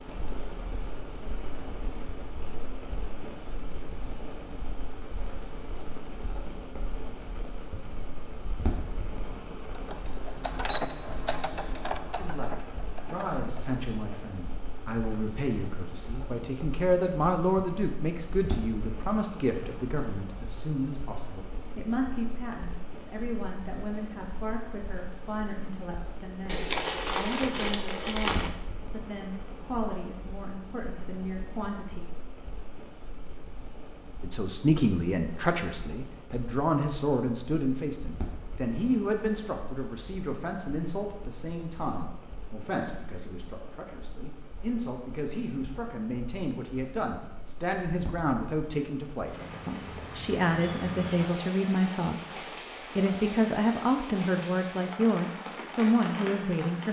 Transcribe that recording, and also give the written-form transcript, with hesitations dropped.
Sancho, my friend, I will repay your courtesy by taking care that my lord the Duke makes good to you the promised gift of the government as soon as possible. It must be patent to everyone that women have far quicker, finer intellects than men. All their brains are smaller, but then quality is more important than mere quantity. It so sneakingly and treacherously had drawn his sword and stood and faced him. Then he who had been struck would have received offense and insult at the same time. Offense because he was struck treacherously, insult because he who struck him maintained what he had done, standing his ground without taking to flight. She added, as if able to read my thoughts, "It is because I have often heard words like yours from one who is waiting for